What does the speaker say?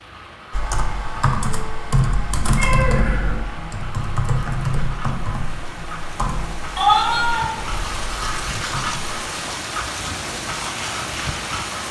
(no speech)